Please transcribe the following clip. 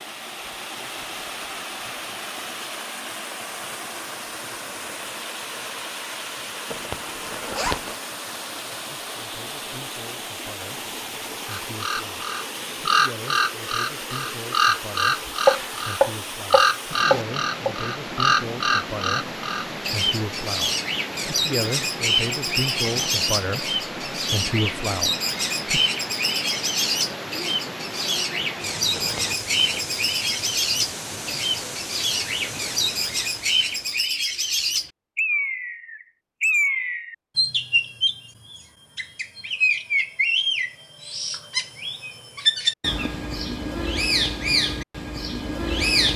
Together, 4 tablespoonfuls of butter into a flour.